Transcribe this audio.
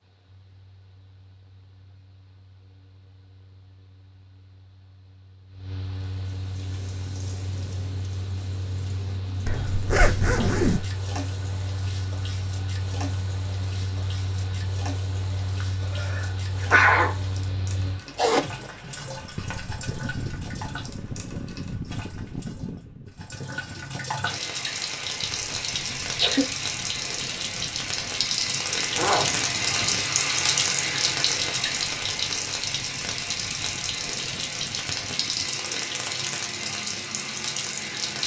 (no speech)